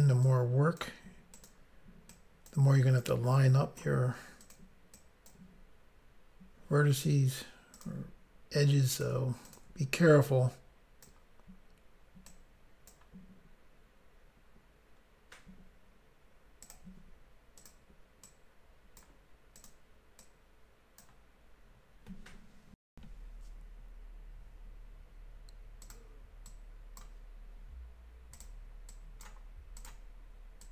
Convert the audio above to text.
the more work, the more you're going to have to line up your vertices or edges, so be careful.